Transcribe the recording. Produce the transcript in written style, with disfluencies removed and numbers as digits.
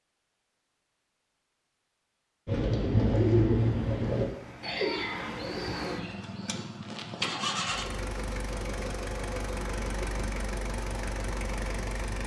(no speech)